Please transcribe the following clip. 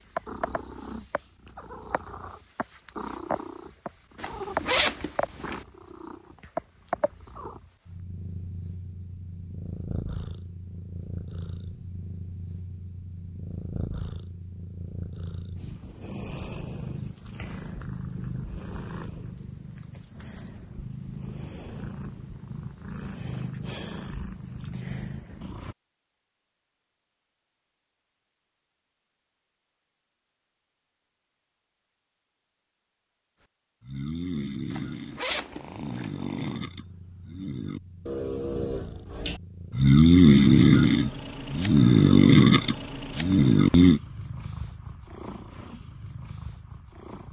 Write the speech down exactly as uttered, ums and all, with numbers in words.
(no speech)